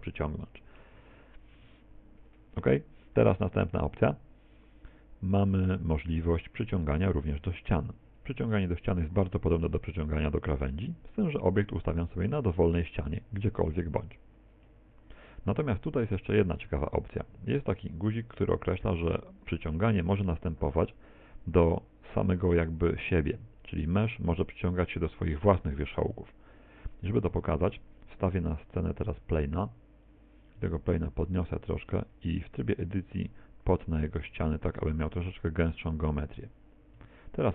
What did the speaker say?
przyciągnąć. OK. Teraz następna opcja. Mamy możliwość przyciągania również do ścian. Przyciąganie do ściany jest bardzo podobne do przyciągania do krawędzi, z tym, że obiekt ustawiam sobie na dowolnej ścianie, gdziekolwiek bądź. Natomiast tutaj jest jeszcze jedna ciekawa opcja. Jest taki guzik, który określa, że przyciąganie może następować do samego jakby siebie, czyli mesh może przyciągać się do swoich własnych wierzchołków. I żeby to pokazać, wstawię na scenę teraz plane'a. Tego plane'a podniosę troszkę i w trybie edycji potnę jego ściany, tak aby miał troszeczkę gęstszą geometrię.